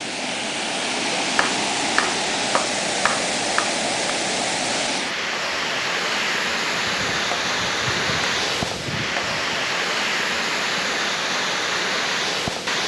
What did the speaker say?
(no speech)